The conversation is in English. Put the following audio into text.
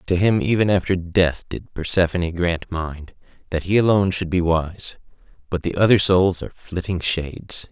To him even after death did Persephone grant mind, that he alone should be wise, but the other souls are flitting shades.